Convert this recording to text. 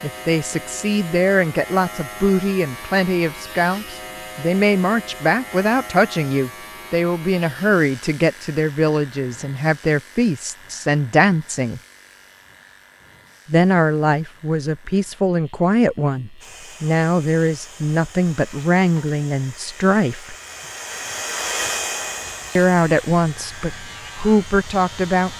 If they succeed there and get lots of booty and plenty of scalps, they may march back without touching you. They will be in a hurry to get to their villages and have their feasts and dancing." Then our life was a peaceful and quiet one. Now there is nothing but wrangling and strife. You're out at once, but Hooper talked about